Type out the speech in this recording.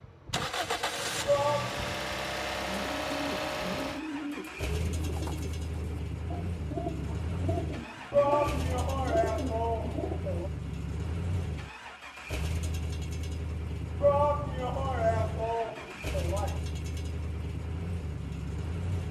(no speech)